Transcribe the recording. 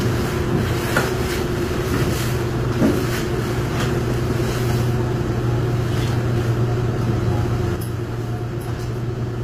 (no speech)